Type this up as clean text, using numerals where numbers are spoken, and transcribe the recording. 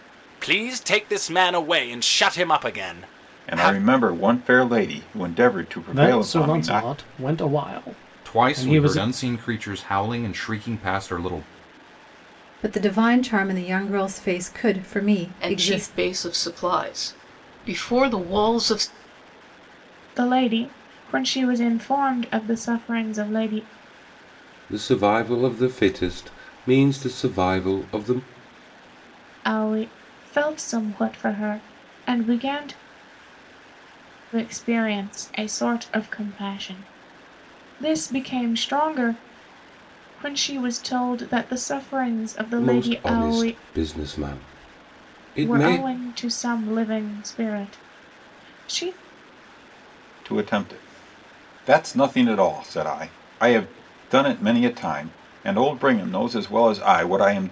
Please take this man away and shut him up again. And I remember one fair lady who endeavored to prevail upon me. Then Sir Launcelot went a while. Twice we heard unseen creatures howling and shrieking past our little... But the divine charm in the young girl's face could, for me, and exist. Cheap base of supplies. Before the walls of... The lady, when she was informed of the sufferings of Lady... The survival of the fittest means the survival of the... I felt somewhat for her, and began to experience a sort of compassion. This became stronger when she was told that the sufferings of the Lady Aoi businessman were owing to some living spirit. She... To attempt it. That's nothing at all, said I. I have done it many a time, and old Brigham knows as well as I what I am